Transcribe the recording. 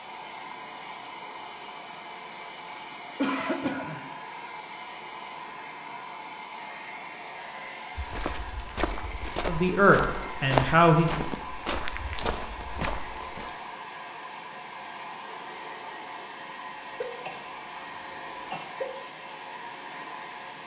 of the earth and how he